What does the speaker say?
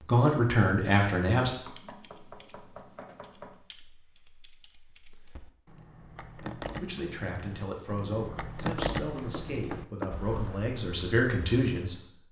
God returned after an absence. Which they trapped until it froze over. Such seldom escape without broken legs or severe contusions.